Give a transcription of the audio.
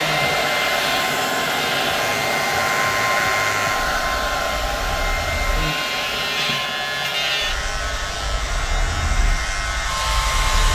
(no speech)